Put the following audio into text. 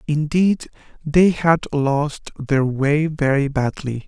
Indeed, they had lost their way very badly.